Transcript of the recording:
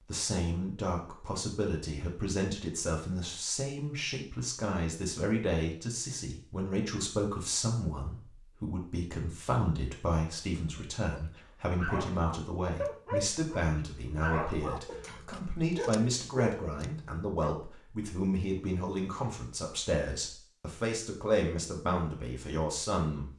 The same dark possibility had presented itself in the same shapeless guise this very day to Sissy when Rachel spoke of someone who would be confounded by Stephen's return, having put him out of the way. Mr. Bounderby now appeared, accompanied by Mr. Gradgrind and the whelp, with whom he had been holding conference upstairs. "A face to claim, Mr. Bounderby, for your son,"